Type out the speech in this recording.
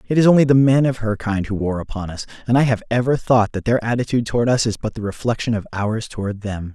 It is only the men of her kind who war upon us, and I have ever thought that their attitude toward us is but the reflection of ours toward them.